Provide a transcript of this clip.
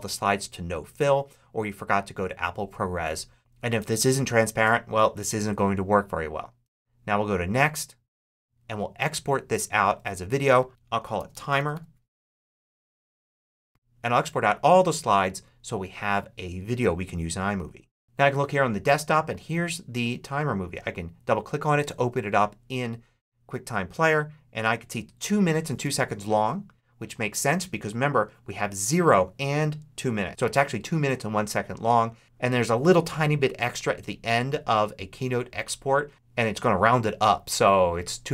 the slides to no fill, or you forgot to go to Apple ProRes. And if this isn't transparent, well, this isn't going to work very well. Now we'll go to Next and we'll export this out as a video. I'll call it Timer. And I'll export out all the slides so we have a video we can use in iMovie. Now I can look here on the desktop and here's the timer movie. I can double click on it to open it up in QuickTime Player and I can see 2 minutes and 2 seconds long, which makes sense because remember we have 0 and 2 minutes. So it's actually 2 minutes and 1 second long. And there's a little tiny bit extra at the end of a Keynote export and it's going to round it up. So it's 2